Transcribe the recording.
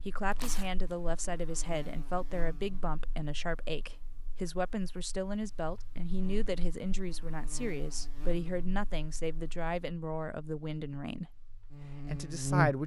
He clapped his hand to the left side of his head and felt there a big bump and a sharp ache. His weapons were still in his belt, and he knew that his injuries were not serious, but he heard nothing save the drive and roar of the wind and rain. And to decide which